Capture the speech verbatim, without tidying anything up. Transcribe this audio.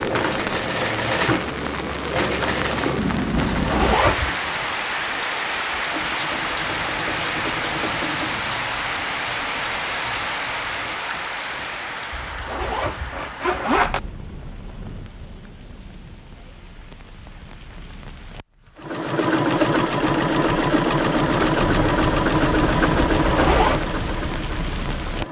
(no speech)